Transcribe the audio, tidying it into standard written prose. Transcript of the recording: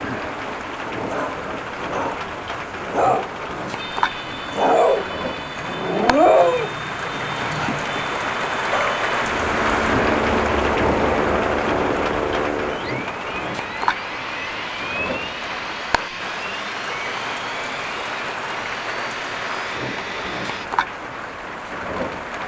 (no speech)